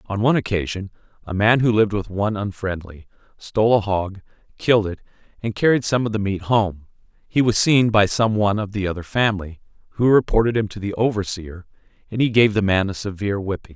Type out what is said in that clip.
On one occasion, a man who lived with one unfriendly stole a hog, killed it, and carried some of the meat home. He was seen by someone of the other family, who reported him to the overseer, and he gave the man a severe whipping.